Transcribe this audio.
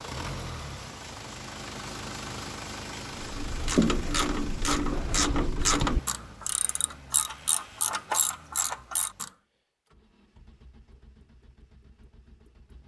(no speech)